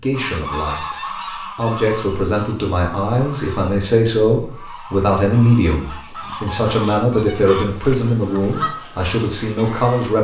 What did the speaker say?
of light. Objects were presented to my eyes, if I may say so, without any medium, in such a manner that if there had been a prism in the room, I should have seen no colors represented